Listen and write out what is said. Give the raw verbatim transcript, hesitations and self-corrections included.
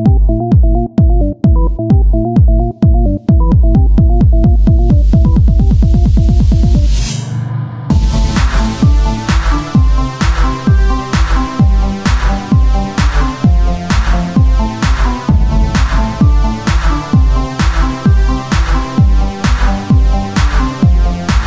(no speech)